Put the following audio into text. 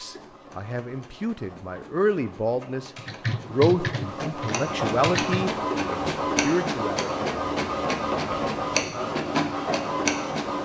I have imputed my early baldness to growth in intellectuality and spirituality.